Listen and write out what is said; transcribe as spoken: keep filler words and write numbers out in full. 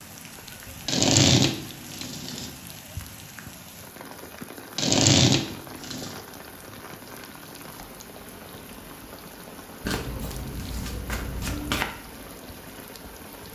(no speech)